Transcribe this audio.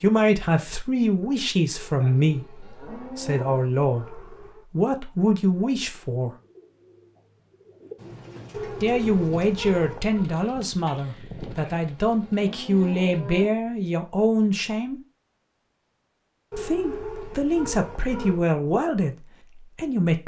"You might have 3 wishes from me," said our Lord. "What would you wish for?" "Dare you wager $10, mother, that I don't make you lay bare your own shame?" "I think the links are pretty well welded, and you may